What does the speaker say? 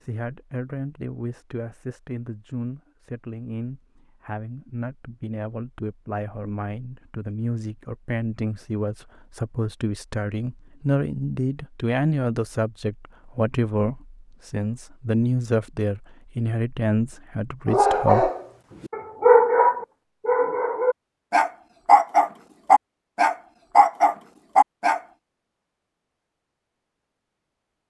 She had ardently wished to assist in the June settling in, having not been able to apply her mind to the music or painting she was supposed to be studying, nor indeed to any other subject whatever, since the news of their inheritance had reached her.